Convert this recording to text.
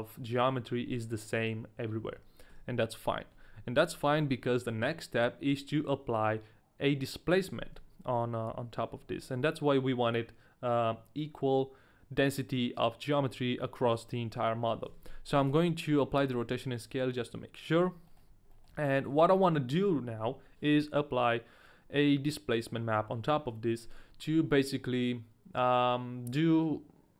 geometry is the same everywhere, and that's fine. And that's fine because the next step is to apply a displacement on top of this, and that's why we wanted equal density of geometry across the entire model. So I'm going to apply the rotation and scale just to make sure. And what I want to do now is apply a displacement map on top of this to basically do